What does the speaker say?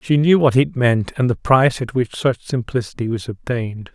She knew what it meant and the price at which such simplicity was obtained.